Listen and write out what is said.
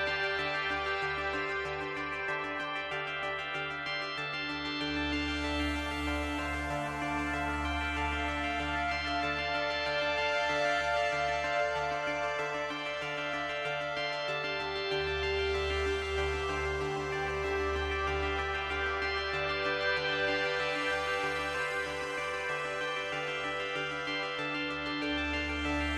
(no speech)